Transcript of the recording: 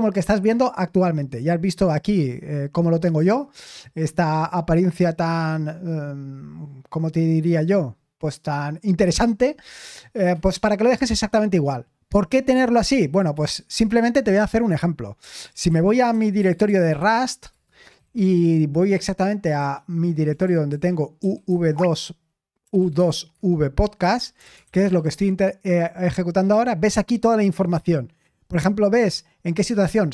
como el que estás viendo actualmente. Ya has visto aquí cómo lo tengo yo, esta apariencia tan, ¿cómo te diría yo? Pues tan interesante, pues para que lo dejes exactamente igual. ¿Por qué tenerlo así? Bueno, pues simplemente te voy a hacer un ejemplo. Si me voy a mi directorio de Rust y voy exactamente a mi directorio donde tengo U2V podcast, que es lo que estoy ejecutando ahora, ves aquí toda la información. Por ejemplo, ves en qué situación